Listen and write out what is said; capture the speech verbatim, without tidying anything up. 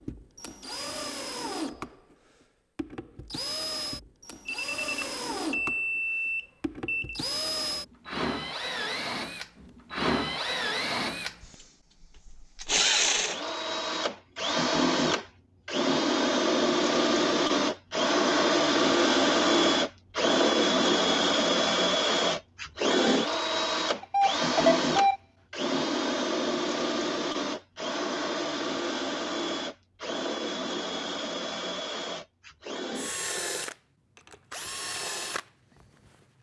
(no speech)